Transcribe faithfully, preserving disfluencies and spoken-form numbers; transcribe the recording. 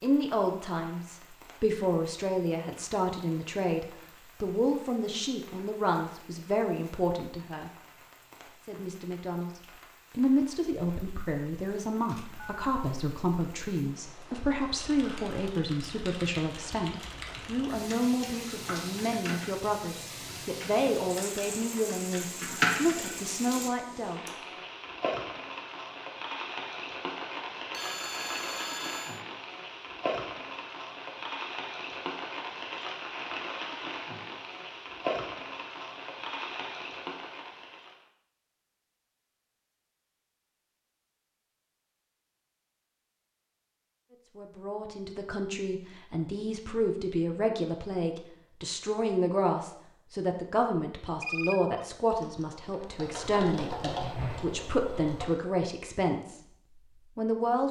In the old times, before Australia had started in the trade, the wool from the sheep on the runs was very important to her, said Mister MacDonald. In the midst of the open prairie there is a motte, a coppice or clump of trees, of perhaps three or four acres in superficial extent. You are no more beautiful than many of your brothers, yet they all obeyed me willingly. Look at the snow-white dove. Were brought into the country, and these proved to be a regular plague, destroying the grass, so that the government passed a law that squatters must help to exterminate them, which put them to a great expense. When the world